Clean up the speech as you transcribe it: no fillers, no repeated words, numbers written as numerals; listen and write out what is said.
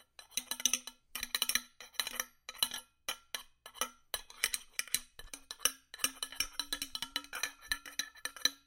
(no speech)